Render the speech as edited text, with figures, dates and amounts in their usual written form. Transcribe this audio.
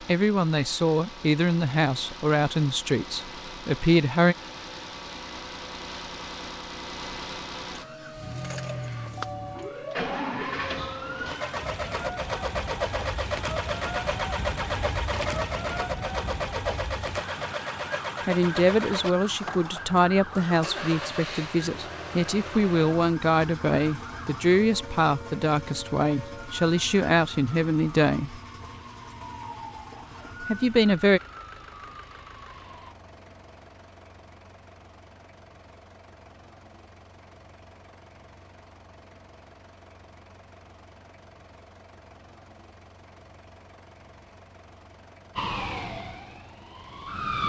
Everyone they saw, either in the house or out in the streets, appeared hurrying. Had endeavoured as well as she could to tidy up the house for the expected visit. Yet if we will one guide obey, the dreariest path, the darkest way, shall issue out in heavenly day. Have you been a very